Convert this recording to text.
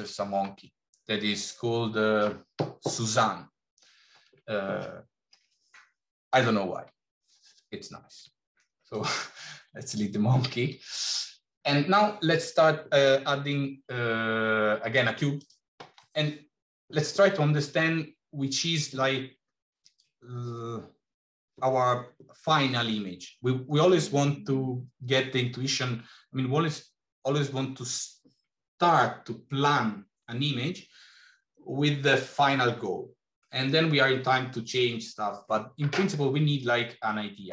a monkey that is called Suzanne. I don't know why. It's nice. So let's delete the monkey. And now let's start adding, again, a cube. And let's try to understand which is like our final image. We always want to get the intuition. I mean, we always want to start to plan an image with the final goal. And then we are in time to change stuff. But in principle, we need like an idea.